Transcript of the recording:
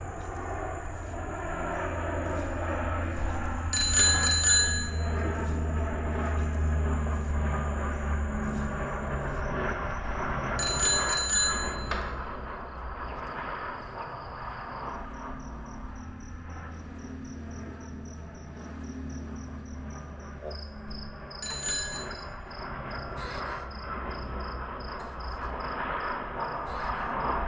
(no speech)